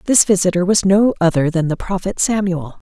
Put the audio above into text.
This visitor was no other than the prophet Samuel.